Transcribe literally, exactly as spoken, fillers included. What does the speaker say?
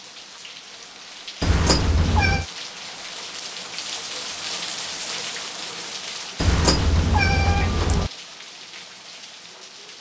(no speech)